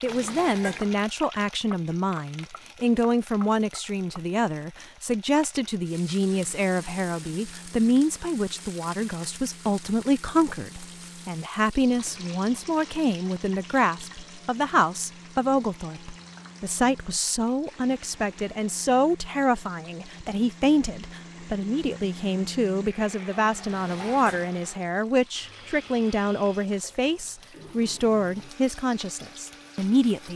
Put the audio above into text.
It was then that the natural action of the mind, in going from one extreme to the other, suggested to the ingenious heir of Harrowby the means by which the water ghost was ultimately conquered, and happiness once more came within the grasp of the house of Oglethorpe. The sight was so unexpected and so terrifying that he fainted, but immediately came to because of the vast amount of water in his hair, which, trickling down over his face, restored his consciousness. Immediately,